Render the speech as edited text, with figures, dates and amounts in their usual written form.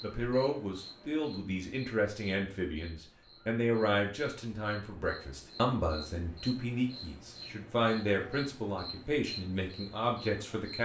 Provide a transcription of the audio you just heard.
The pirogue was filled with these interesting amphibians, and they arrived just in time for breakfast. Ambas and Tupiniquis should find their principal occupation in making objects for the